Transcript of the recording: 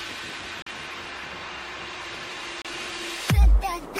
(no speech)